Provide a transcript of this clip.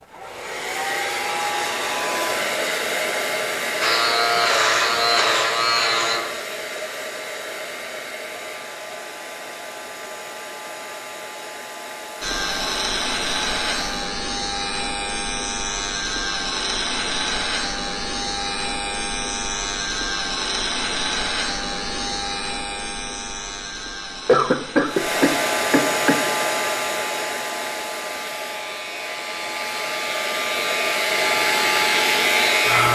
(no speech)